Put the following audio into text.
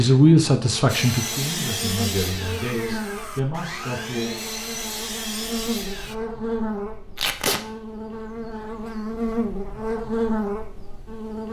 It's a real satisfaction to clean that you're not getting in days. There must stop